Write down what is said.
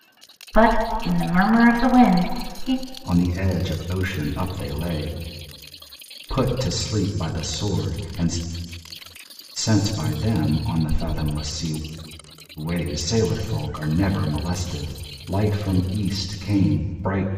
But in the murmur of the wind, on the edge of ocean up they lay, put to sleep by the sword and sent by them on the fathomless sea ways. Sailor folk are never molested. Light from east came, bright